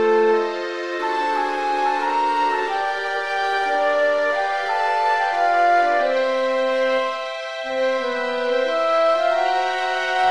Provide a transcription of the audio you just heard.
(no speech)